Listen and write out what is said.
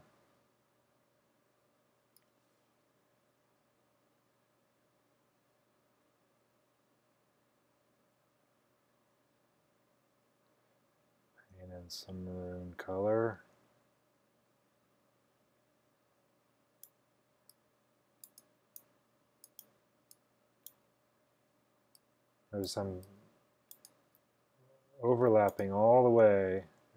And then some maroon color. Notice I'm overlapping all the way